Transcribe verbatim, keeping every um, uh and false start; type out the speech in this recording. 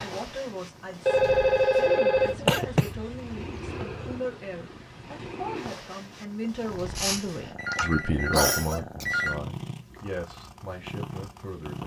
Water was ice. Consider as returning leaves and cooler air. And fall had come and winter was on the way. Repeat it, Altamont. Son. Yes, my ship went further than